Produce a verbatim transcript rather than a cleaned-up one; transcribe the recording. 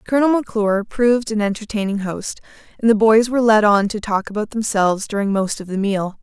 Colonel McClure proved an entertaining host, and the boys were led on to talk about themselves during most of the meal.